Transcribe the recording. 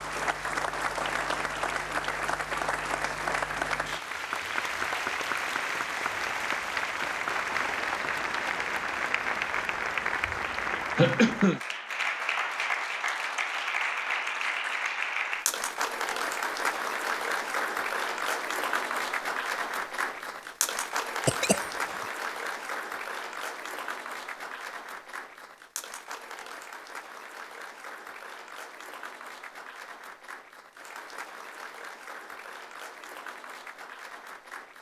(no speech)